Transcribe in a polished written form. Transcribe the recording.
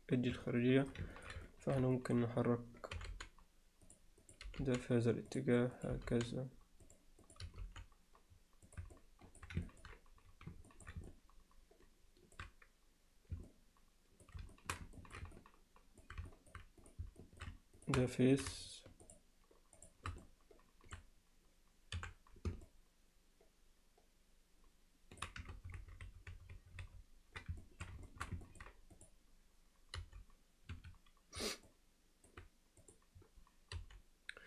الإدج الخارجية، فاحنا ممكن نحرك ده في هذا الاتجاه هكذا. ده فيس